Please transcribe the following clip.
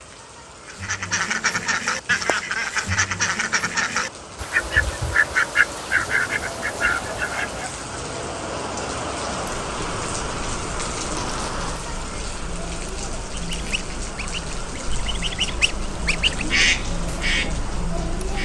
(no speech)